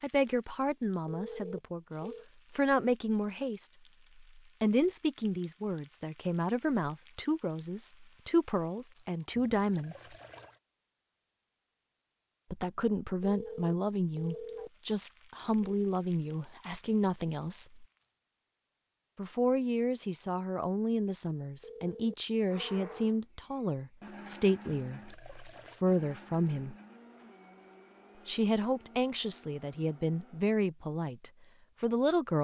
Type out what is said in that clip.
"I beg your pardon, mamma," said the poor girl, "for not making more haste." And in speaking these words there came out of her mouth 2 roses, 2 pearls, and 2 diamonds. "But that couldn't prevent my loving you, just humbly loving you, asking nothing else." For 4 years he saw her only in the summers, and each year she had seemed taller, statelier, further from him. She had hoped anxiously that he had been very polite, for the little girl